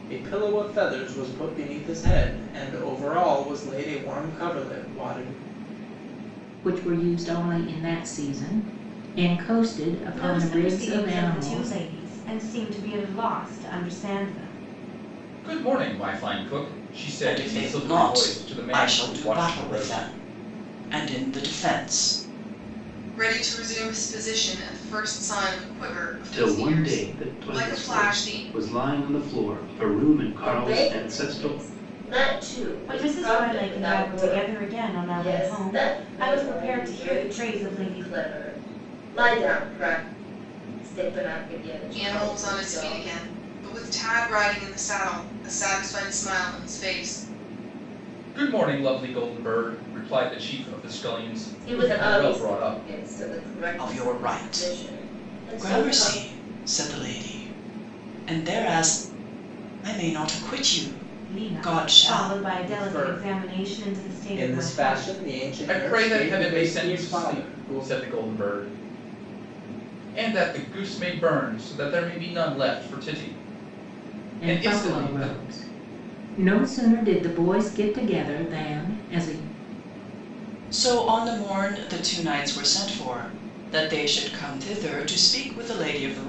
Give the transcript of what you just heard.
A pillow of feathers was put beneath his head, and over all was laid a warm coverlet wadded, which were used only in that season, and coasted upon the ribs of animals. The two ladies, and seemed to be at a loss to understand them. Good morning, my fine cook, she said in a silvery voice to the man who watched the roast. And in the defense, ready to resume his position at the first sign of a quiver of till one day that like a flash was lying on the floor of her room in Carl's ancestral. That too. When Mrs. Roylake and I were together again on our way home, I was prepared to hear the praise of Lady Clever. Lie down, Crack. Animal was on his feet again, but with Tad riding in the saddle, a satisfied smile on his face. Good morning, lovely golden bird, replied the chief of the scullions. He was well brought up. Of your right. Gramercy, said the lady, and thereas I may not acquit you, God shall. Followed by a delicate examination into the state in of this fashion, the ancient I pray that heaven may send you to sleep, said the golden bird, and that the goose may burn, so that there may be none left for Titty. And instantly rose. No sooner did the boys get together than, So on the morn the two knights were sent for, that they should come thither to speak with the lady of the